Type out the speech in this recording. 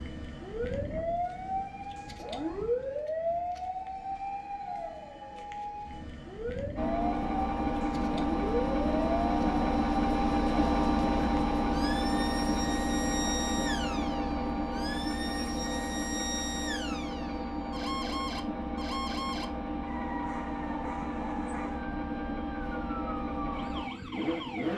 (no speech)